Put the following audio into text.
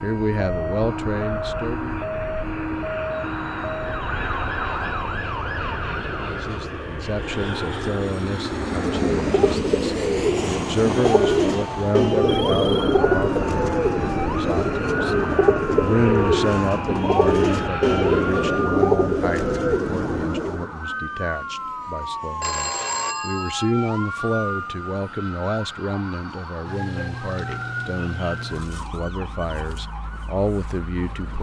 Here we have a well-trained, sturdy. The conceptions of thoroughness and conscientiousness. The observer was to look round every hour his objects. The moon was sent up in the morning, but when it reached a long height before the instrument was detached by slow winds. We were soon on the floe to welcome the last remnant of our wintering party. Stone huts and blubber fires, all with a view to